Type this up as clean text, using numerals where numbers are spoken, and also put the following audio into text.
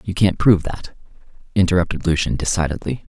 You can't prove that, interrupted Lucian decidedly.